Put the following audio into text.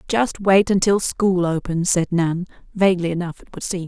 "Just wait until school opens," said Nan, vaguely enough it would seem.